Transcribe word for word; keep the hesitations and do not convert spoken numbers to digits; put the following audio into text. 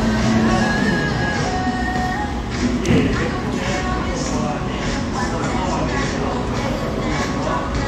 (no speech)